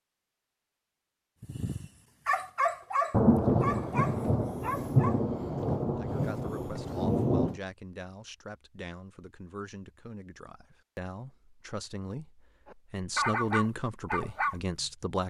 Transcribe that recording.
Tiger got the request off while Jack and Dal strapped down for the conversion to Koenig Drive. Dal, trustingly, and snuggled in comfortably against the black